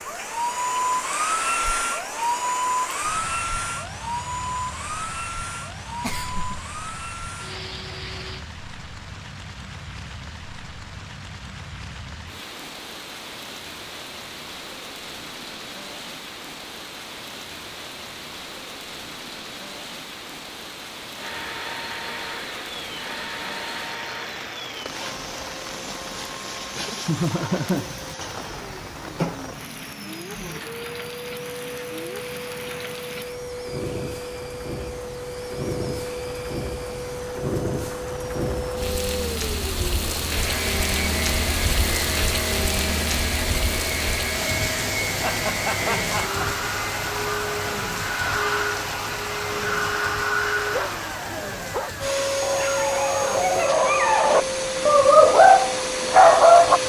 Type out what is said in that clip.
(no speech)